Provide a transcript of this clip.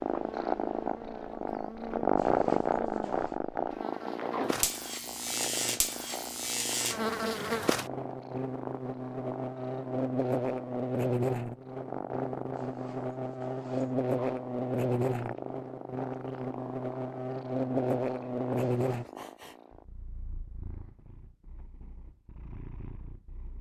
(no speech)